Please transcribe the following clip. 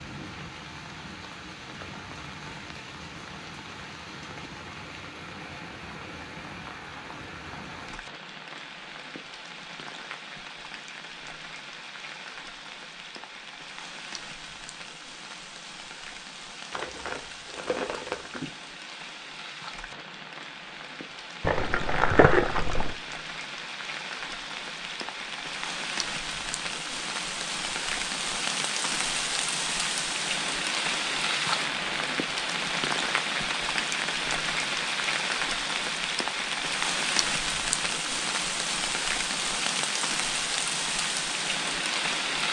(no speech)